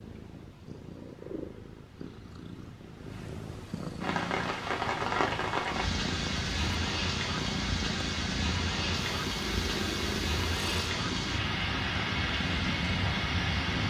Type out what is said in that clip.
(no speech)